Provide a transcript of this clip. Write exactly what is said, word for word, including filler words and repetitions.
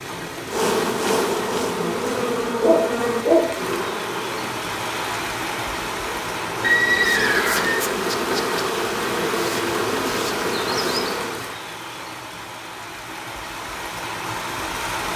(no speech)